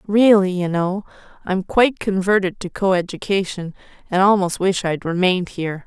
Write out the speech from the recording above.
Really, I'm quite converted to coeducation and almost wish I'd remained here.